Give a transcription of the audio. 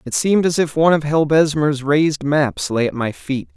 It seemed as if one of Helbesmer's raised maps lay at my feet.